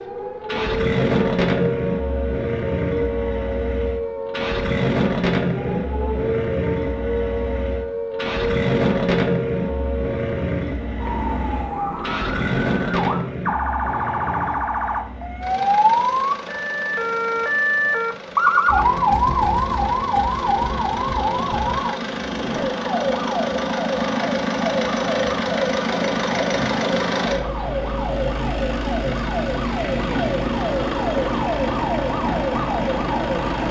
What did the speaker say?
(no speech)